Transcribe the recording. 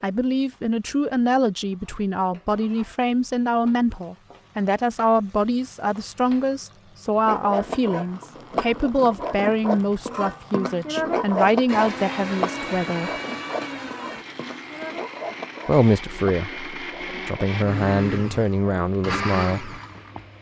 I believe in a true analogy between our bodily frames and our mental, and that as our bodies are the strongest, so are our feelings, capable of bearing most rough usage and riding out the heaviest weather. Well, Mr. Freer, dropping her hand and turning round with a smile,